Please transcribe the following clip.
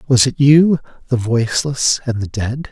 Was it you, the voiceless and the dead?